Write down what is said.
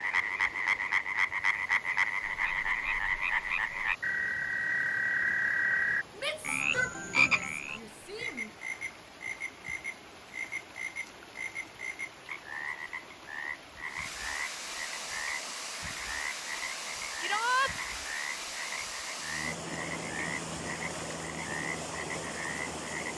(no speech)